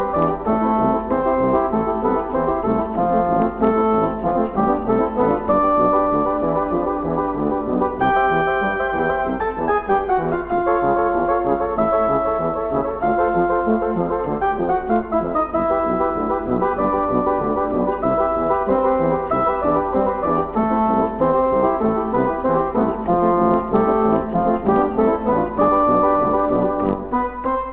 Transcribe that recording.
(no speech)